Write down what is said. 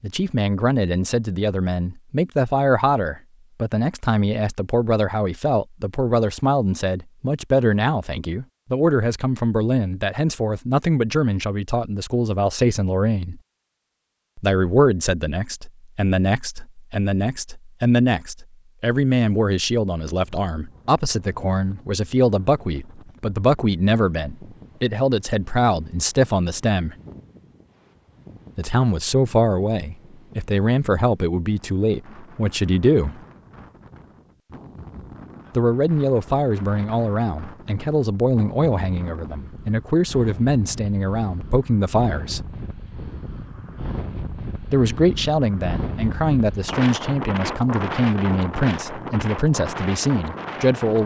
The chief man grunted and said to the other men, "Make the fire hotter." But the next time he asked the poor brother how he felt, the poor brother smiled and said, "Much better now, thank you. The order has come from Berlin that henceforth nothing but German shall be taught in the schools of Alsace and Lorraine." "Thy reward," said the next, and the next, and the next, and the next. Every man wore his shield on his left arm. Opposite the corn was a field of buckwheat, but the buckwheat never bent. It held its head proud and stiff on the stem. The town was so far away. If they ran for help, it would be too late. What should he do? There were red and yellow fires burning all around, and kettles of boiling oil hanging over them, and a queer sort of men standing around, poking the fires. There was great shouting then, and crying that the strange champion must come to the king to be made prince, and to the princess to be seen. Dreadful old